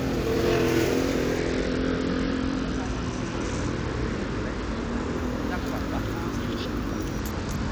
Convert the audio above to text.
(no speech)